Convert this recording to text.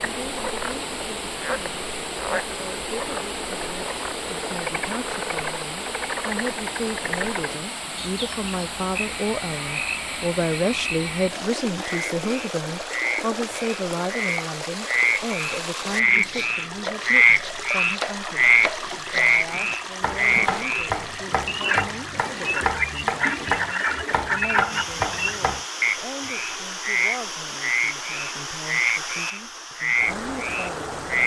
I had received no letter, either from my father or Owen, although Rashleigh had written to Sir Hildebrand of his safe arrival in London and of the kind reception he had met from his uncle. I asked for the £2,000 for Susan,